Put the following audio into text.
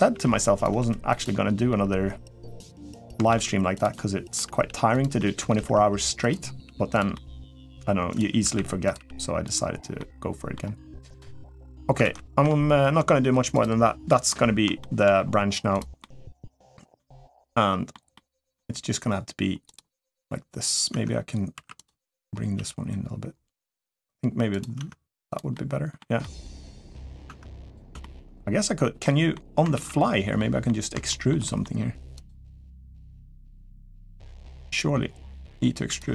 said to myself I wasn't actually going to do another live stream like that because it's quite tiring to do 24 hours straight. But then, I don't know, you easily forget. So I decided to go for it again. Okay, I'm not going to do much more than that. That's going to be the branch now. And it's just going to have to be like this. Maybe I can bring this one in a little bit. I think maybe that would be better. Yeah. I guess I could. Can you, on the fly here, maybe I can just extrude something here. Surely, E to extrude.